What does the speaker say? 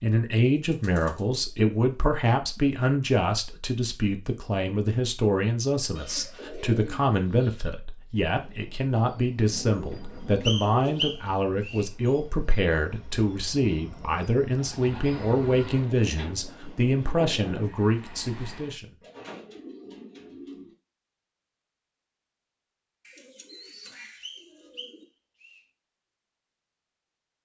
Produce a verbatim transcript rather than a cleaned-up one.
In an age of miracles it would perhaps be unjust to dispute the claim of the historian Zosimus to the common benefit; yet it cannot be dissembled that the mind of Alaric was ill prepared to receive, either in sleeping or waking visions, the impression of Greek superstition.